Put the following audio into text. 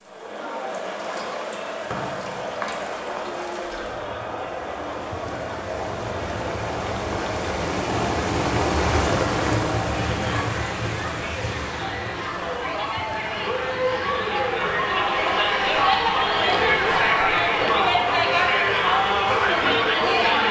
(no speech)